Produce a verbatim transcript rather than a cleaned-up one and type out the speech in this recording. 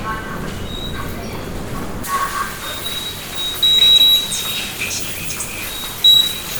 (no speech)